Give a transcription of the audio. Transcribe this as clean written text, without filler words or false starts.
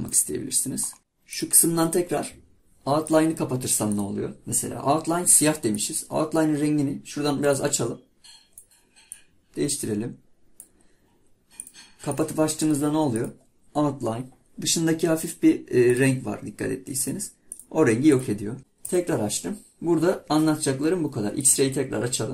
isteyebilirsiniz. Şu kısımdan tekrar outline'ı kapatırsam ne oluyor? Mesela outline siyah demişiz. Outline'ın rengini şuradan biraz açalım. Değiştirelim. Kapatıp açtığımızda ne oluyor? Outline. Dışındaki hafif bir renk var dikkat ettiyseniz. O rengi yok ediyor. Tekrar açtım. Burada anlatacaklarım bu kadar. X-Ray'i tekrar açalım.